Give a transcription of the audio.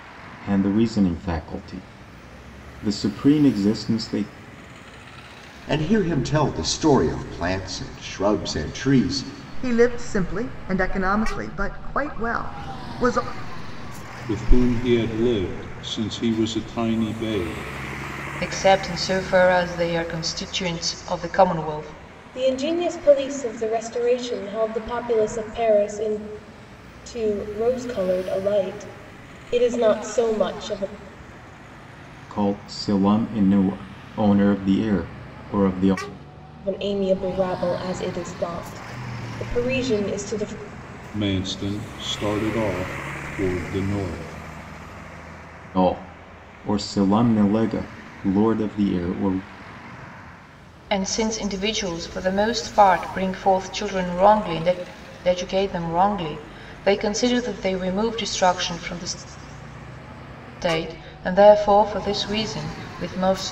and the reasoning faculty, the supreme existence they... And hear him tell the story of plants and shrubs and trees. He lived simply and economically, but quite well. With whom he had lived since he was a tiny babe. Except insofar as they are constituents of the Commonwealth. The ingenious police of the Restoration held the populace of Paris into rose-colored a light. It is not so much of a... Called Selam Inu, owner of the air, or of the... of an amiable rabble as it is thought. The Parisian is to the... Manston started off toward the north. Oh, or Selam Nelega, lord of the air, or... And since individuals for the most part bring forth children wrongly and educate them wrongly, they consider that they remove destruction from the state, and therefore for this reason, with most